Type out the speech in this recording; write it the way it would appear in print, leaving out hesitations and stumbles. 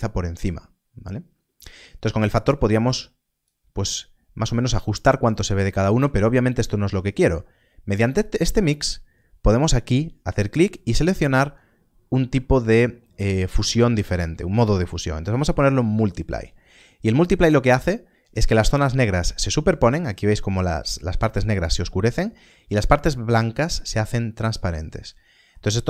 está por encima, ¿vale? Entonces con el factor podríamos, pues, más o menos ajustar cuánto se ve de cada uno, pero obviamente esto no es lo que quiero. Mediante este mix podemos aquí hacer clic y seleccionar un tipo de fusión diferente, un modo de fusión. Entonces vamos a ponerlo en Multiply. Y el Multiply lo que hace es que las zonas negras se superponen, aquí veis como las partes negras se oscurecen y las partes blancas se hacen transparentes. Entonces esto